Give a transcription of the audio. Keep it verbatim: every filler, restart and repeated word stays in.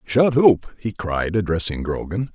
"Shut up," he cried, addressing Grogan.